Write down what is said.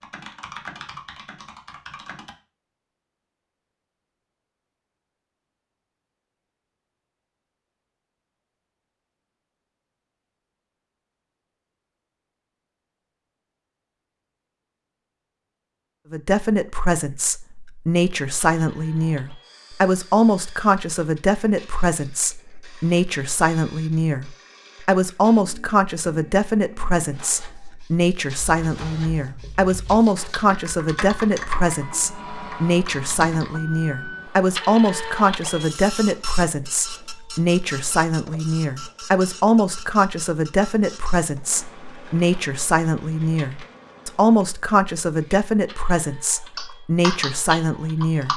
Of a definite presence, nature silently near. I was almost conscious of a definite presence, nature silently near. I was almost conscious of a definite presence, nature silently near. I was almost conscious of a definite presence, nature silently near. I was almost conscious of a definite presence, nature silently near. I was almost conscious of a definite presence, nature silently near. Almost conscious of a definite presence, nature silently near.